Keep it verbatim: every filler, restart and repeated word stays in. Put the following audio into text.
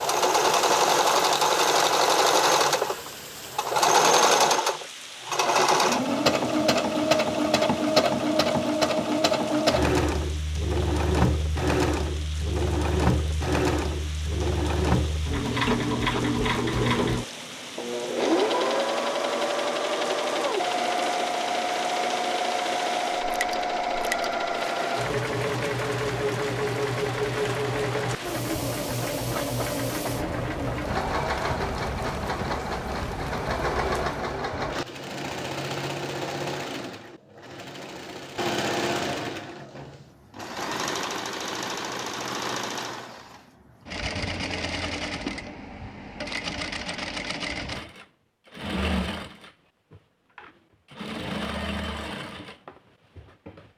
(no speech)